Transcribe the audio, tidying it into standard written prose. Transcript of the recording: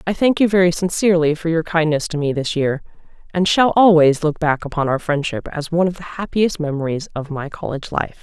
I thank you very sincerely for your kindness to me this year, and shall always look back upon our friendship as one of the happiest memories of my college life.